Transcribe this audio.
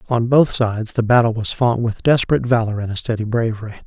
On both sides, the battle was fought with desperate valor and a steady bravery.